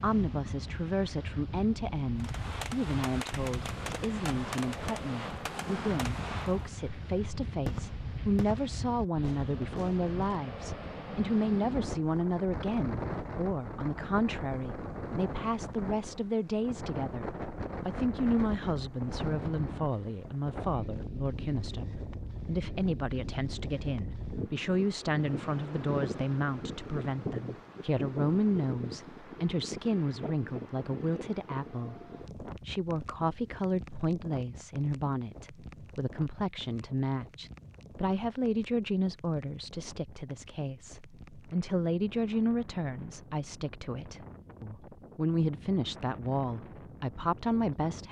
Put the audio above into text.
Omnibuses traverse it from end to end, even, I am told, to Islington and Putney. Within, folks sit face to face, who never saw one another before in their lives, and who may never see one another again, or, on the contrary, may pass the rest of their days together. I think you knew my husband, Sir Evelyn Farley, and my father, Lord Kynaston. And if anybody attempts to get in, be sure you stand in front of the doors they mount to prevent them. She had a Roman nose, and her skin was wrinkled like a wilted apple. She wore coffee-colored point lace in her bonnet, with a complexion to match. But I have Lady Georgina's orders to stick to this case. Until Lady Georgina returns, I stick to it. When we had finished that wall, I popped on my best